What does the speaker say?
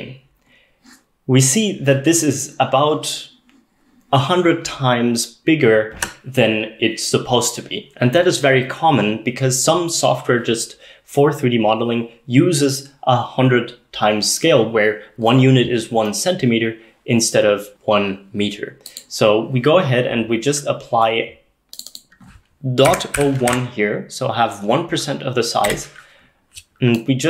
we see that this is about 100 times bigger than it's supposed to be. And that is very common because some software just for 3D modeling uses 100 times scale, where 1 unit is 1 centimeter instead of 1 meter. So we go ahead and we just apply 0.01 here. So I have 1% of the size. And we just